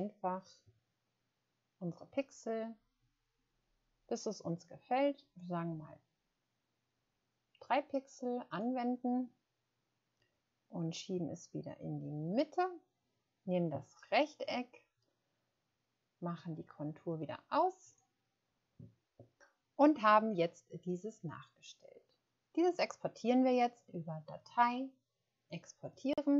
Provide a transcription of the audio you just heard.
einfach unsere Pixel, bis es uns gefällt. Wir sagen mal 3 Pixel anwenden und schieben es wieder in die Mitte. Nehmen das Rechteck, machen die Kontur wieder aus und haben jetzt dieses nachgestellt. Dieses exportieren wir jetzt über Datei, Exportieren.